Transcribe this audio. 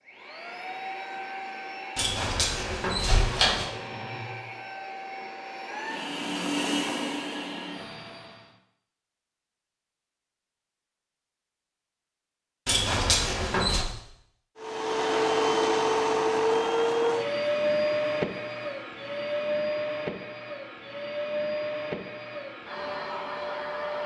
(no speech)